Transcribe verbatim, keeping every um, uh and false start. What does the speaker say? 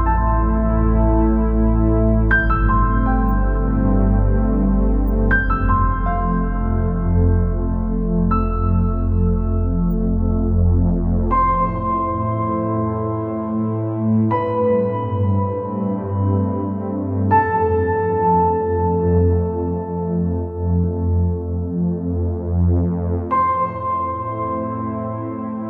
(no speech)